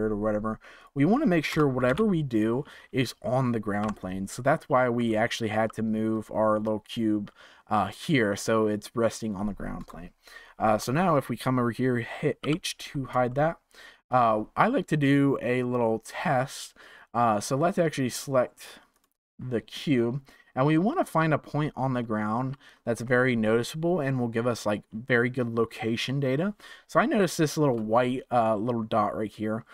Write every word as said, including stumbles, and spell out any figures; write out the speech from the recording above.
or whatever, we want to make sure whatever we do is on the ground plane. So that's why we actually had to move our little cube uh, here, so it's resting on the ground plane. Uh, so now if we come over here, hit H to hide that, uh, I like to do a little test. Uh, so let's actually select the cube, and we want to find a point on the ground that's very noticeable and will give us like very good location data. So I noticed this little white uh, little dot right here.